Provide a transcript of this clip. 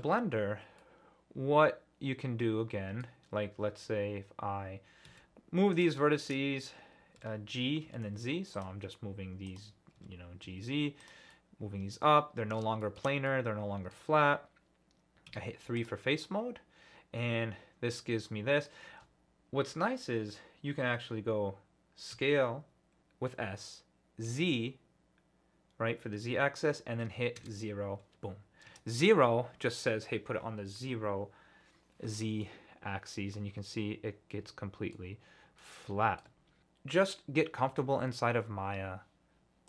Blender, what you can do again, like let's say if I move these vertices G and then Z, so I'm just moving these, you know, GZ, moving these up, they're no longer planar, they're no longer flat. I hit 3 for face mode, and this gives me this. What's nice is you can actually go scale with S, Z, right, for the Z axis, and then hit 0, boom. 0 just says, hey, put it on the 0 Z axes, and you can see it gets completely flat. Just get comfortable inside of Maya.